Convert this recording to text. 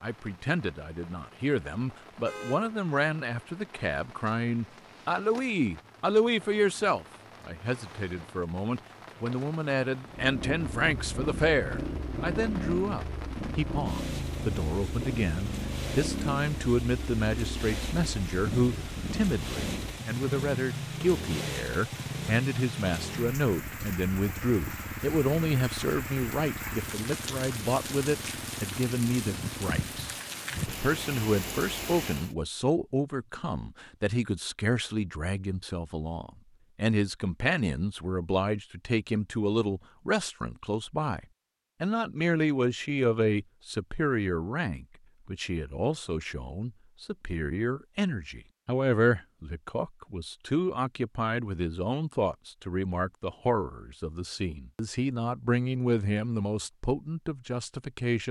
I pretended I did not hear them, but one of them ran after the cab, crying, "A louis for yourself." I hesitated for a moment, when the woman added, "and 10 francs for the fare." I then drew up. He paused. The door opened again, this time to admit the magistrate's messenger, who timidly and with a rather guilty air handed his master a note and then withdrew. It would only have served me right if the liquor I bought with it had given me the gripes. The person who had first spoken was so overcome that he could scarcely drag himself along, and his companions were obliged to take him to a little restaurant close by. And not merely was she of a superior rank, but she had also shown superior energy. However, Lecoq was too occupied with his own thoughts to remark the horrors of the scene. Was he not bringing with him the most potent of justifications